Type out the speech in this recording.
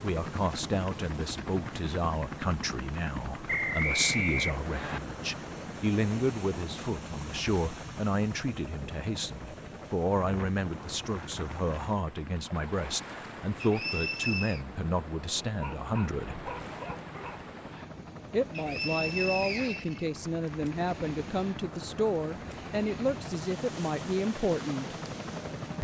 We are cast out, and this boat is our country now, and the sea is our refuge." He lingered with his foot on the shore, and I entreated him to hasten, for I remembered the strokes of her heart against my breast, and thought that 2 men could not withstand 100. "It might lie here all week in case none of them happened to come to the store, and it looks as if it might be important."